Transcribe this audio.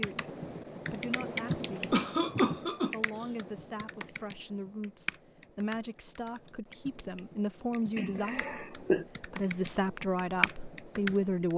But do not ask me. So long as the sap was fresh in the roots, the magic stuff could keep them in the forms you desired. But as the sap dried up, they withered away.